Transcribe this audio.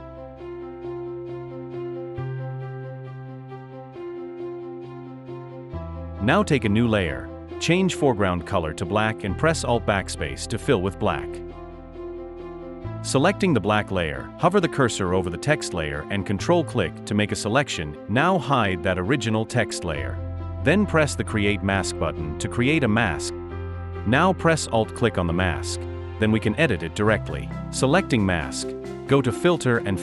Now take a new layer, change foreground color to black and press Alt Backspace to fill with black. Selecting the black layer, hover the cursor over the text layer and Control-click to make a selection. Now hide that original text layer. Then press the Create Mask button to create a mask. Now press Alt-click on the mask. Then we can edit it directly. Selecting Mask, go to Filter and